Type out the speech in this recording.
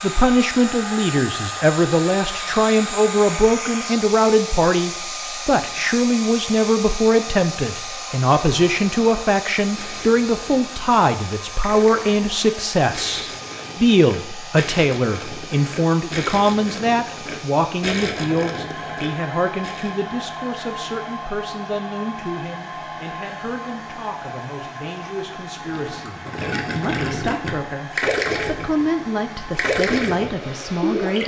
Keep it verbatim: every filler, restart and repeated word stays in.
The punishment of leaders is ever the last triumph over a broken and routed party, but surely was never before attempted in opposition to a faction during the full tide of its power and success. Beale, a tailor, informed the Commons that, walking in the fields, he had hearkened to the discourse of certain persons unknown to him, and had heard them talk of a most dangerous conspiracy. Lucky stockbroker. But Clement liked the steady light of his small grey